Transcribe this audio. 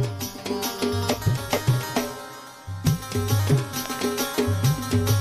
(no speech)